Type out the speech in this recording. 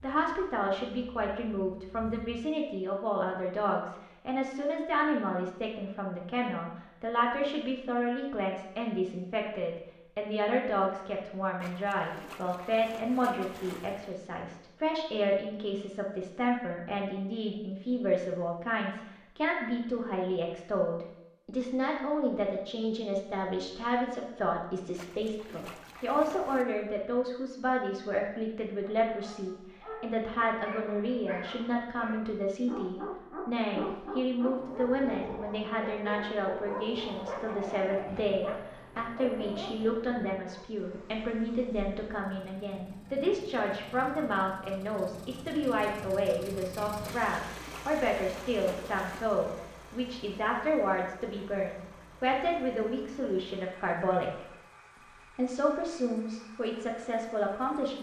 The hospital should be quite removed from the vicinity of all other dogs, and as soon as the animal is taken from the kennel, the latter should be thoroughly cleansed and disinfected, and the other dogs kept warm and dry, well fed and moderately exercised. Fresh air in cases of distemper, and indeed in fevers of all kinds, cannot be too highly extolled. It is not only that a change in established habits of thought is distasteful. He also ordered that those whose bodies were afflicted with leprosy and that had a gonorrhea should not come into the city. Nay, he removed the women when they had their natural purgations till the 7th day, after which he looked on them as pure, and permitted them to come in again. The discharge from the mouth and nose is to be wiped away with a soft rag, or better still, some tow, which is afterwards to be burned, wetted with a weak solution of carbolic. And so presumes, for its successful accomplishment,